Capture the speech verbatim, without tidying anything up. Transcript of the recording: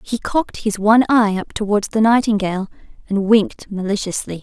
He cocked his one eye up towards the nightingale and winked maliciously.